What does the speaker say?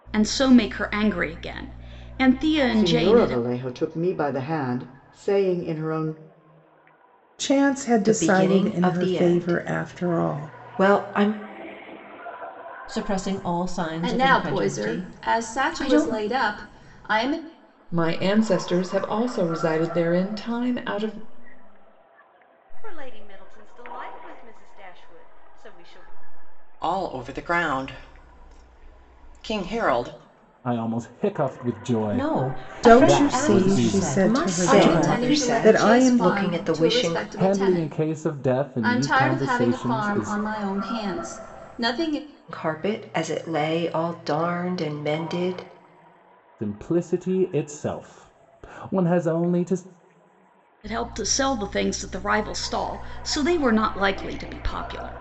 and so make her angry again. Anthea and Jane... Signora Vallejo took me by the hand, saying in her own... Chance had decided in her favor after all. Well, I'm... suppressing all signs of incredulity. And now, Poyser, as Sacha was laid up, I am... My ancestors have also resided therein time out of... For Lady Middleton's delight with Mrs. Dashwood, so we shall... All over the ground. King Harold... I almost hiccuped with joy. No. Don't you see, she said to her, that I am looking at the wishing... Handling in case of death and these conversations... I'm tired of having a farm on my own hands. Nothing... Carpet as it lay, all darned and mended. Simplicity itself. One has only to... It helped to sell the things at the rival stall, so they were not likely to be popular.